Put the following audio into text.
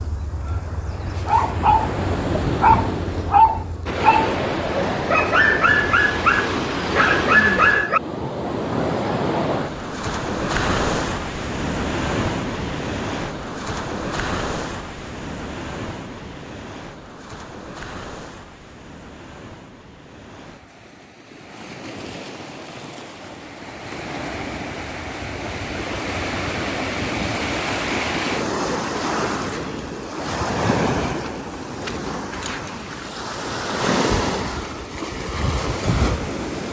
(no speech)